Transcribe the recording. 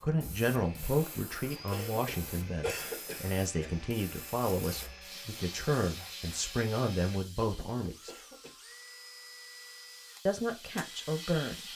Couldn't General Polk retreat on Washington then, and as they continued to follow us, we could turn and spring on them with both armies? Does not catch or burn.